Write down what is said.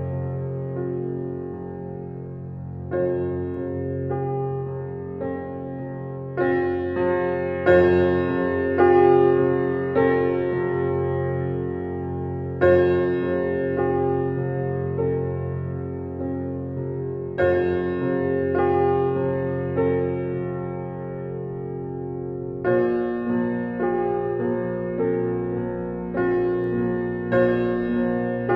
(no speech)